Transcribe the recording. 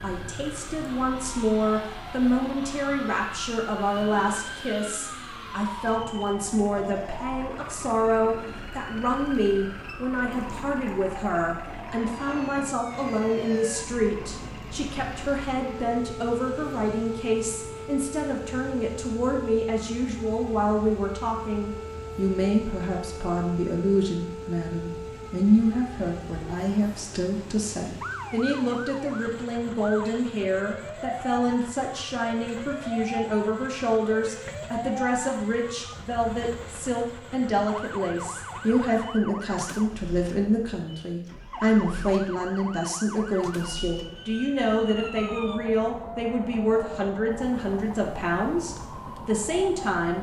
I tasted once more the momentary rapture of our last kiss. I felt once more the pang of sorrow that wrung me when I had parted with her and found myself alone in the street. She kept her head bent over her writing case instead of turning it toward me as usual while we were talking. You may perhaps pardon the allusion, madam, when you have heard what I have still to say. Then he looked at the rippling golden hair that fell in such shining profusion over her shoulders, at the dress of rich velvet, silk, and delicate lace. You have been accustomed to live in the country. I'm afraid London doesn't agree with you. Do you know that if they were real, they would be worth hundreds and hundreds of pounds? At the same time,